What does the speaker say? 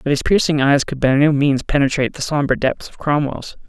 but his piercing eyes could by no means penetrate the somber depths of Cromwell's.